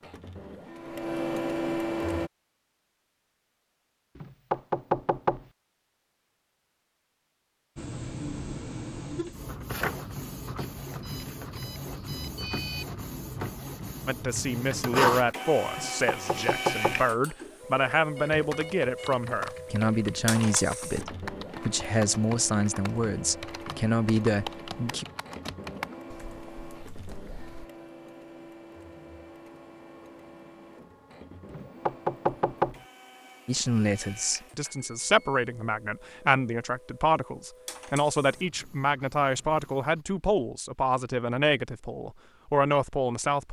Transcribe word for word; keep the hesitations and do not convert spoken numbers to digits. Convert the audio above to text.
Went to see Miss Lear for, says Jackson Bird, but I haven't been able to get it from her. Cannot be the Chinese alphabet, which has more signs than words. Cannot be the... letters. Distances separating the magnet and the attracted particles, and also that each magnetized particle had two poles, a positive and a negative pole, or a north pole and a south pole.